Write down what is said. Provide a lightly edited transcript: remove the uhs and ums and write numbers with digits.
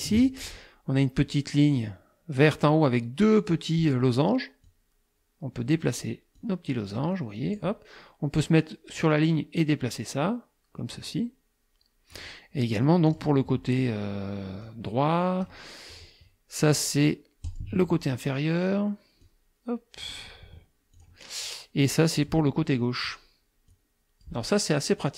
Ici, on a une petite ligne verte en haut avec deux petits losanges. On peut déplacer nos petits losanges, vous voyez, hop. On peut se mettre sur la ligne et déplacer ça, comme ceci. Et également, donc, pour le côté droit, ça c'est le côté inférieur. Hop. Et ça c'est pour le côté gauche. Alors ça c'est assez pratique.